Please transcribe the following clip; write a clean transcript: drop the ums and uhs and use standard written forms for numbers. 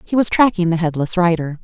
He was tracking the headless rider.